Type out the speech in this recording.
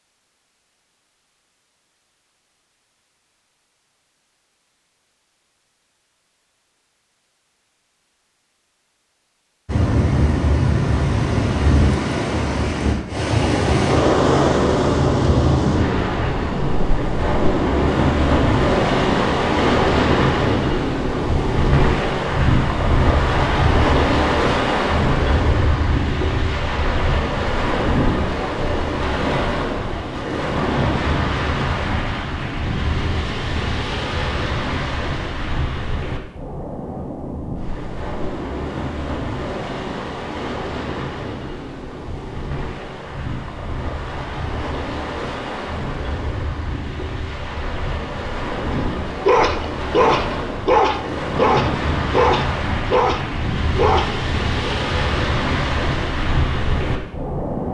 (no speech)